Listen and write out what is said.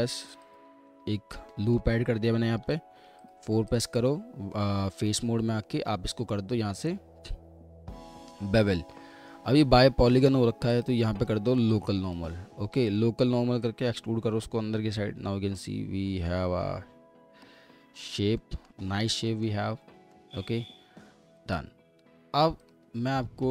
एक loop add कर दिया मैंने यहाँ पे। 4 प्रेस करो, फेस मोड में आके आप इसको कर दो यहाँ से बेवल। अभी बाय पॉलीगन हो रखा है तो यहाँ पे कर दो local normal. Okay, local normal करके एक्सट्रूड करो उसको अंदर की side. Now you can see we have a shape, nice shape we have. Okay, done. अब मैं आपको